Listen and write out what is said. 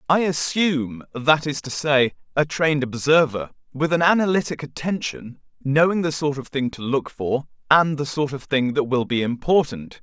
I assume, that is to say, a trained observer, with an analytic attention, knowing the sort of thing to look for and the sort of thing that will be important,